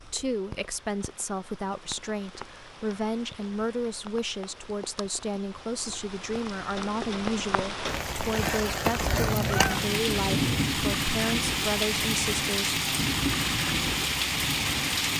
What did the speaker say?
2 expends itself without restraint. Revenge and murderous wishes towards those standing closest to the dreamer are not unusual. Toward those best beloved in daily life, toward parents, brothers, and sisters,